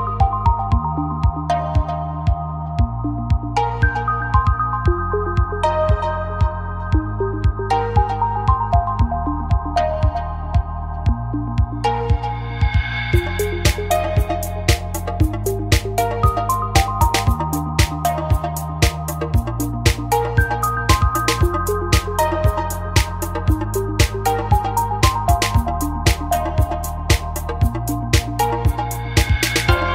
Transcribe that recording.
(no speech)